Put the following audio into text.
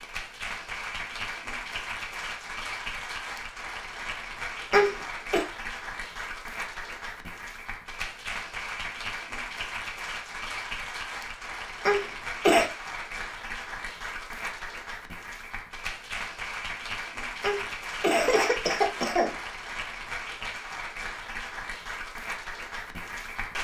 (no speech)